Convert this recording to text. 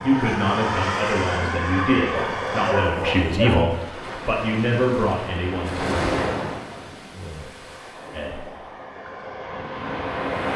You could not have done otherwise than you did. Not that she was evil, but you never brought anyone to her.